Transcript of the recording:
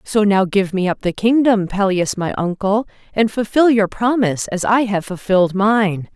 So now give me up the kingdom, Peleus my uncle, and fulfill your promise as I have fulfilled mine."